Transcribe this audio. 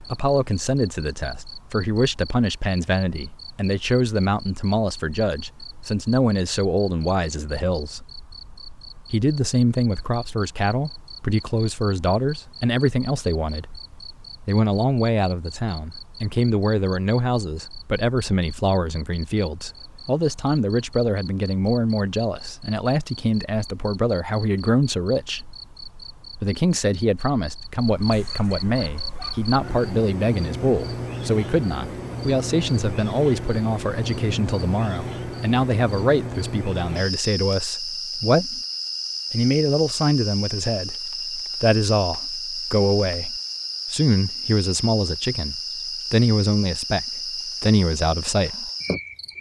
Apollo consented to the test, for he wished to punish Pan's vanity, and they chose the mountain Tmolus for judge, since no one is so old and wise as the hills. He did the same thing with crops for his cattle, pretty clothes for his daughters, and everything else they wanted. They went a long way out of the town, and came to where there were no houses, but ever so many flowers and green fields. All this time the rich brother had been getting more and more jealous, and at last he came to ask the poor brother how he had grown so rich. But the king said he had promised, come what might, come what may, he'd not part Billy Beg in his wool, so he could not. We Alsatians have been always putting off our education till tomorrow, and now they have a right, those people down there, to say to us, "What?" And he made a little sign to them with his head. "That is all. Go away." Soon he was as small as a chicken. Then he was only a speck. Then he was out of sight.